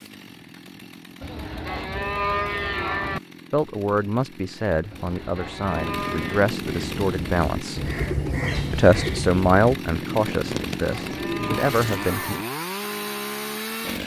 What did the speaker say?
Felt a word must be said on the other side to redress the distorted balance. A test so mild and cautious as this should ever have been